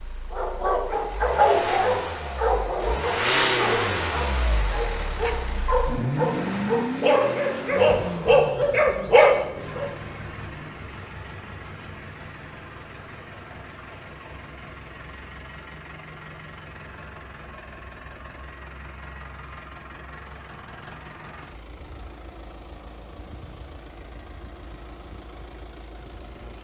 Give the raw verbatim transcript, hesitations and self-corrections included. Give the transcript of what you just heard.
(no speech)